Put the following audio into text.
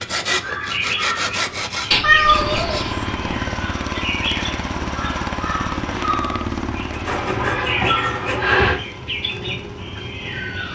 (no speech)